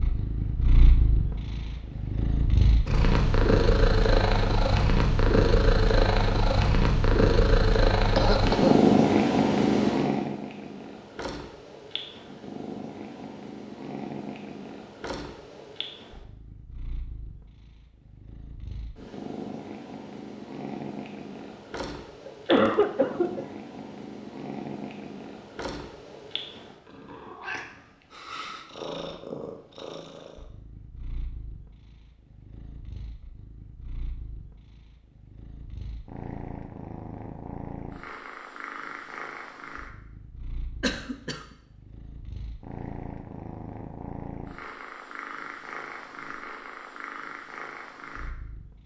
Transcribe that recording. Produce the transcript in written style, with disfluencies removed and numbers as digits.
(no speech)